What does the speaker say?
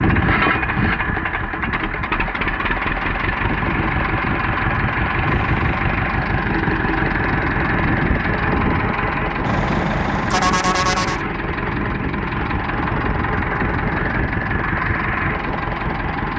(no speech)